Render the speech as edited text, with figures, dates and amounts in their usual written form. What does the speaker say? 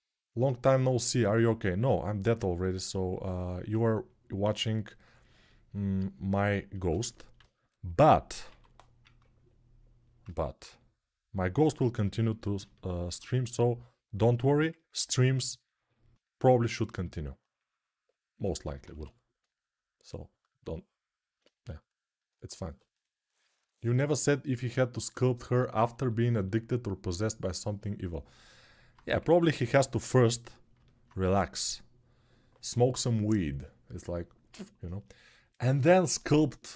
Long time no see, are you okay? No, I'm dead already, so you are watching my ghost. But my ghost will continue to stream, so don't worry, streams probably should continue. Most likely will. So it's fine. You never said if he had to sculpt her after being addicted or possessed by something evil. Yeah, probably he has to first relax, smoke some weed. It's like, you know, and then sculpt